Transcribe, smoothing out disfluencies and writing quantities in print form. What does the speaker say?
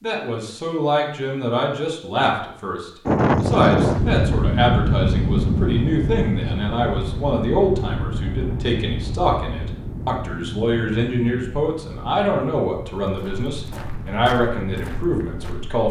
That was so like Jim that I just laughed at first. Besides, that sort of advertising was a pretty new thing then, and I was one of the old-timers who didn't take any stock in it. Doctors, lawyers, engineers, poets, and I don't know what to run the business, and I reckon that improvements were called